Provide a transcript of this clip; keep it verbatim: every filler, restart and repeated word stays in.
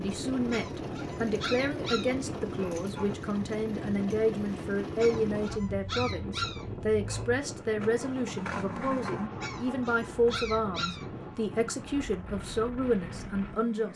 They soon met, and declaring against the clause which contained an engagement for alienating their province, they expressed their resolution of opposing, even by force of arms, the execution of so ruinous and unjust